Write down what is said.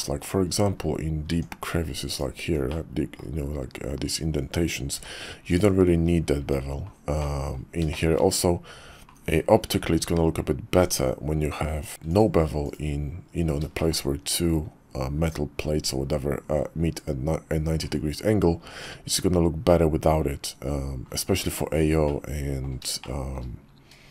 like for example in deep crevices like here, these indentations, you don't really need that bevel in here. Also, optically it's gonna look a bit better when you have no bevel in, in a place where two metal plates or whatever meet at a 90 degrees angle. It's gonna look better without it, especially for AO and